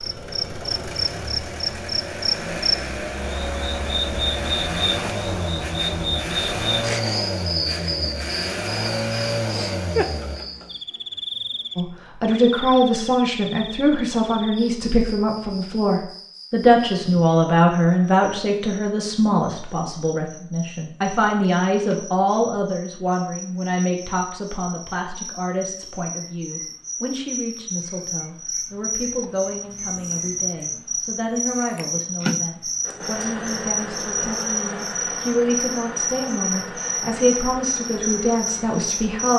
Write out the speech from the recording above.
Uttered a cry of astonishment and threw herself on her knees to pick them up from the floor. The Duchess knew all about her and vouchsafed to her the smallest possible recognition. I find the eyes of all others wandering when I make talks upon the plastic artist's point of view. When she reached Mistletoe, there were people going and coming every day, so that an arrival was no event. When he danced with Kathleen, he really could not stay a moment, as he had promised to go to a dance that was to be held